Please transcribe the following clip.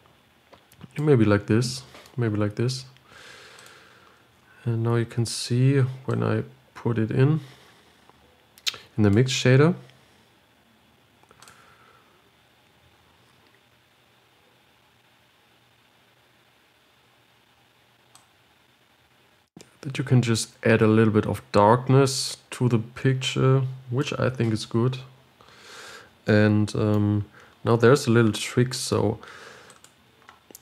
maybe like this, maybe like this. And now you can see when I put it in the mix shader, that you can just add a little bit of darkness to the picture, which I think is good. And now there's a little trick. So